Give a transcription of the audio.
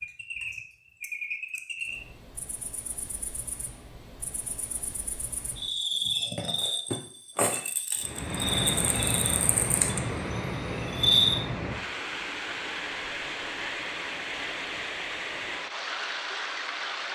(no speech)